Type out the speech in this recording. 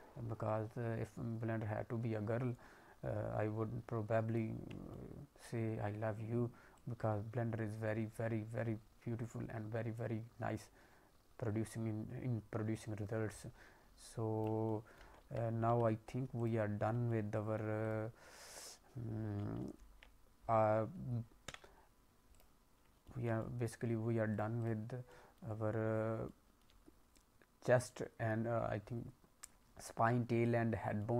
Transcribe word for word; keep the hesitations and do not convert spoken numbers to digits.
because uh, if Blender had to be a girl, uh, I would probably say I love you, because Blender is very very very beautiful and very very nice producing in, in producing results. So uh, now I think we are done with our uh, um, uh, we are basically we are done with our uh, chest and uh, I think spine, tail and head bone.